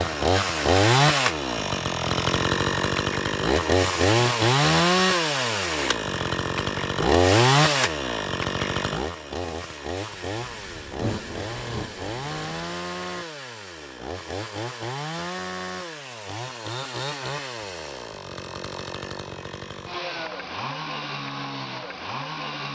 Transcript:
(no speech)